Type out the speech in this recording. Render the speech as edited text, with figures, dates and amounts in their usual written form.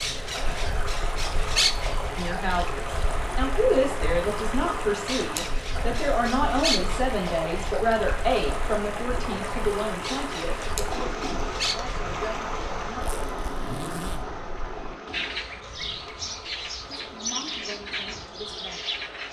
Now, who is there that does not perceive that there are not only 7 days, but rather 8 from the 14th to the 21st?